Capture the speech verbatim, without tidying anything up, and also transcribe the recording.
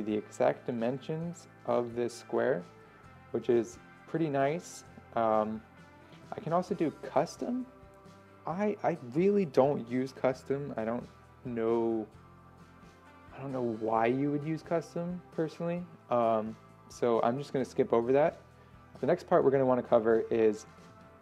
the exact dimensions of this square, which is pretty nice. Um, I can also do custom. I, I really don't use custom. I don't know I don't know why you would use custom personally. Um, so I'm just going to skip over that. The next part we're going to want to cover is